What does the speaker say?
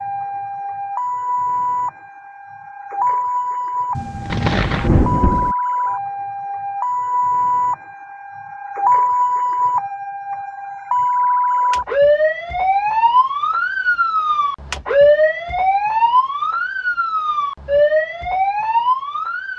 (no speech)